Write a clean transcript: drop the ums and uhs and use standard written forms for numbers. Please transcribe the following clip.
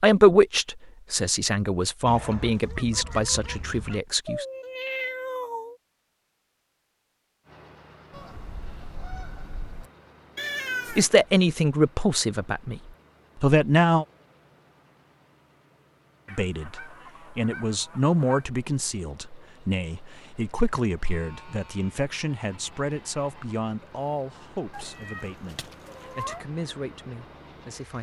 I am bewitched." Circe's anger was far from being appeased by such a trivial excuse. "Is there anything repulsive about me?" So that now baited, and it was no more to be concealed. Nay, it quickly appeared that the infection had spread itself beyond all hopes of abatement. And to commiserate me, as if I